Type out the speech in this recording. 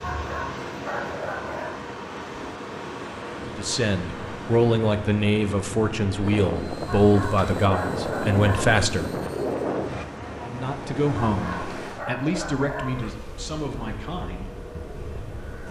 Descend, rolling like the nave of fortune's wheel, bowled by the gods, and went faster. Not to go home. At least direct me to some of my kind.